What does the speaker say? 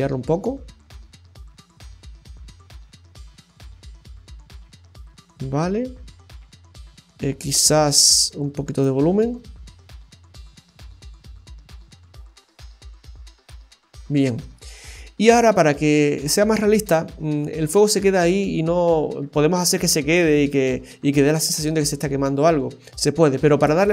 Cierro un poco. Vale. Quizás un poquito de volumen. Bien. Y ahora, para que sea más realista, el fuego se queda ahí y no podemos hacer que se quede y que dé la sensación de que se está quemando algo. Se puede, pero para darle